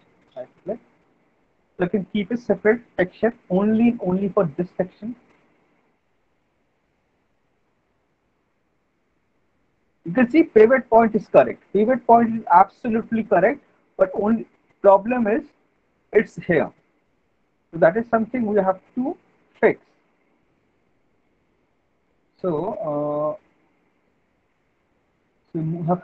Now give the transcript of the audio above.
So I can keep a separate section only for this section. You can see pivot point is correct. Pivot point is absolutely correct, but only problem is it's here. So that is something we have to fix. So we have